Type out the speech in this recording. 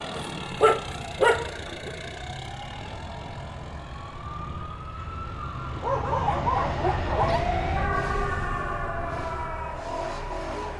(no speech)